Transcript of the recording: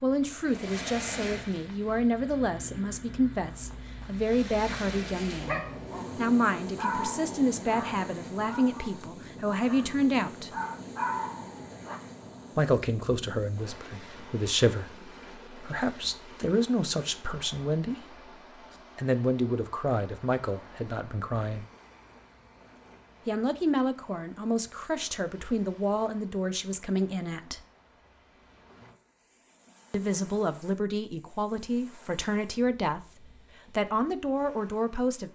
Well, in truth, it is just so with me. You are nevertheless, it must be confessed, a very bad-hearted young man. Now mind, if you persist in this bad habit of laughing at people, I will have you turned out." Michael came close to her and whispered, with a shiver, "Perhaps there is no such person, Wendy." And then Wendy would have cried if Michael had not been crying. The unlucky Malicorne almost crushed her between the wall and the door she was coming in at. Indivisible of liberty, equality, fraternity, or death, that on the door or doorpost of